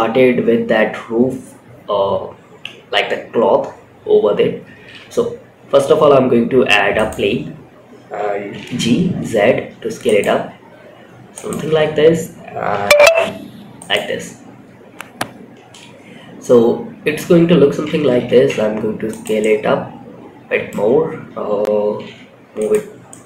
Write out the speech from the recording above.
started with that roof like the cloth over there. So first of all, I'm going to add a plane and GZ to scale it up, something like this and like this. So it's going to look something like this. I'm going to scale it up a bit more, move it